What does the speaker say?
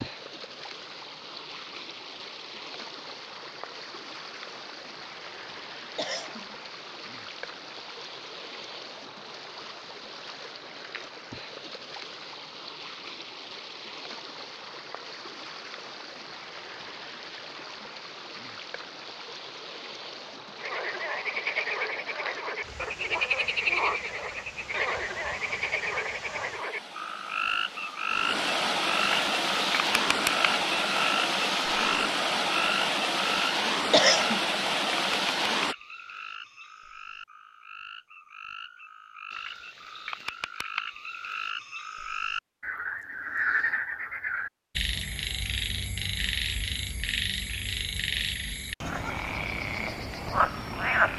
(no speech)